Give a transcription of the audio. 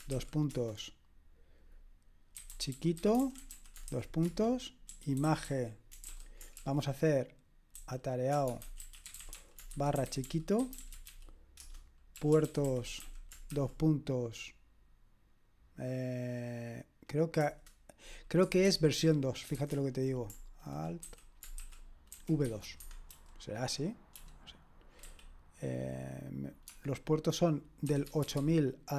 2 puntos, chiquito, 2 puntos, imagen. Vamos a hacer atareado barra chiquito, puertos, 2 puntos, creo que es versión 2, fíjate lo que te digo, alt V2, será así, no sé. Los puertos son del 8000 al